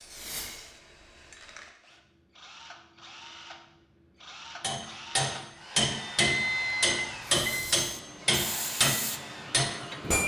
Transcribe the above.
(no speech)